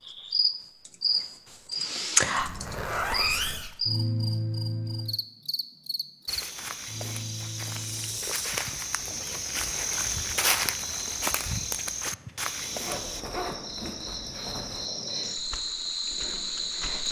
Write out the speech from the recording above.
(no speech)